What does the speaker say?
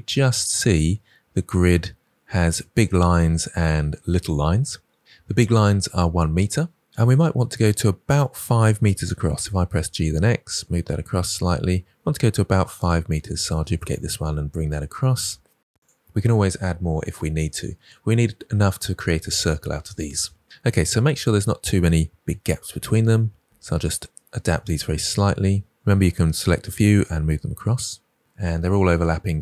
just see the grid has big lines and little lines. The big lines are 1 meter, and we might want to go to about 5 meters across. If I press G then X, move that across slightly, I want to go to about 5 meters. So I'll duplicate this one and bring that across. We can always add more if we need to. We need enough to create a circle out of these. Okay, so make sure there's not too many big gaps between them. So I'll just adapt these very slightly. Remember, you can select a few and move them across, and they're all overlapping